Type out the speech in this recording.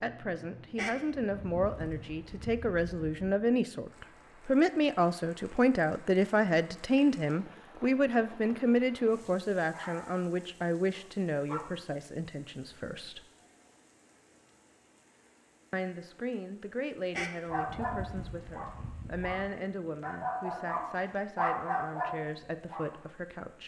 At present, he hasn't enough moral energy to take a resolution of any sort. Permit me also to point out that if I had detained him, we would have been committed to a course of action on which I wish to know your precise intentions first. Behind the screen, the great lady had only 2 persons with her, a man and a woman, who sat side by side on armchairs at the foot of her couch.